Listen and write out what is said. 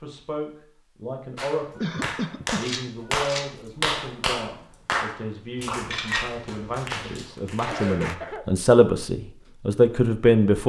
for spoke like an oracle, leaving the world as much in the dark as to his views of the comparative advantages of matrimony and celibacy as they could have been before.